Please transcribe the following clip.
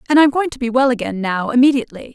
and I'm going to be well again now immediately.